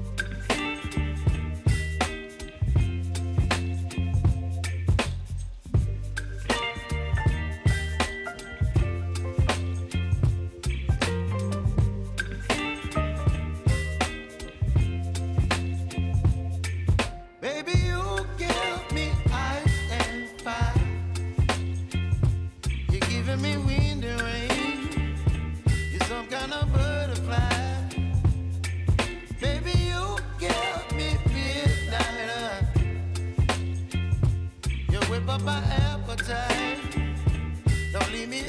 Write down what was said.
Whip up my appetite. Don't leave me